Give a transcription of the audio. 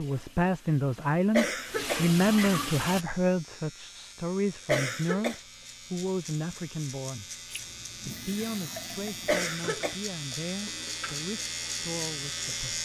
was passed in those islands remembers to have heard such stories from his nurse, who was an African-born. Beyond a stray fragment here and there, the rich store was supposed